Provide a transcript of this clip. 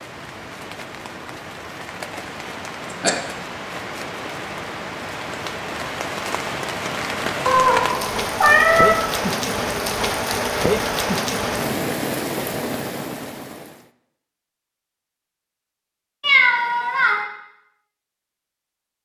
(no speech)